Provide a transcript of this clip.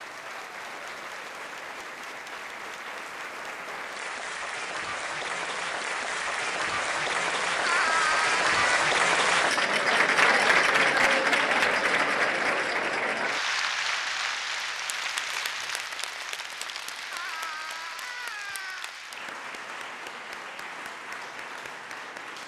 (no speech)